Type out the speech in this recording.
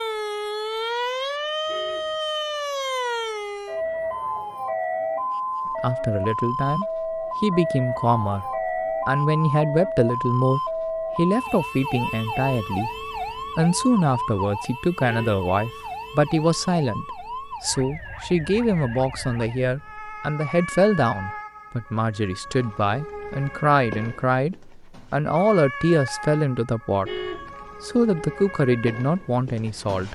After a little time, he became calmer, and when he had wept a little more, he left off weeping entirely. And soon afterwards he took another wife, but he was silent. So she gave him a box on the ear, and the head fell down. But Marjorie stood by and cried, and all her tears fell into the pot, so that the cookery did not want any salt.